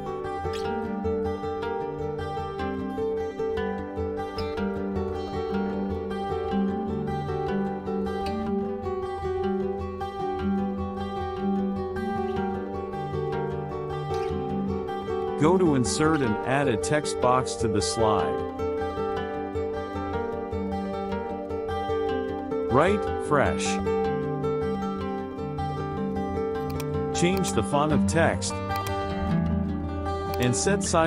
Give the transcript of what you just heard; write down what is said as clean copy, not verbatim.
Go to Insert and add a text box to the slide. Write Fresh. Change the font of text and set size